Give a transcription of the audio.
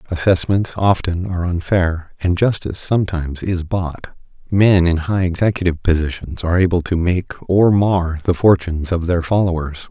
Assessments often are unfair, and justice sometimes is bought. Men in high executive positions are able to make or mar the fortunes of their followers.